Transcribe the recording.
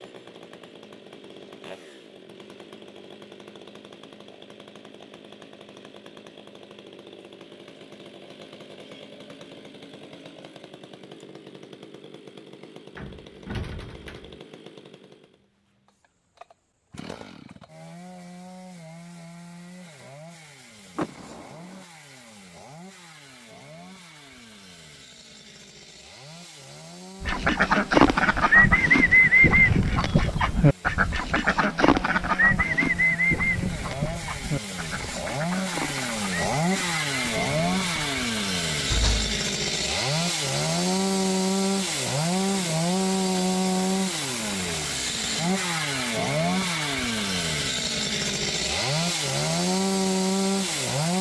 (no speech)